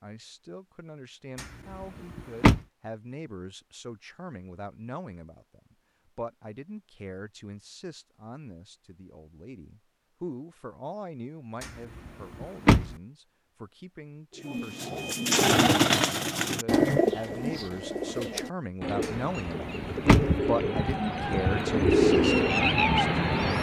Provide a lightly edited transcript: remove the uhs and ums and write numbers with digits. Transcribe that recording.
I still couldn't understand how he could have neighbors so charming without knowing about them, but I didn't care to insist on this to the old lady, who, for all I knew, might have her own reasons for keeping to herself. Could have neighbors so charming without knowing about them, but I didn't care to insist on this.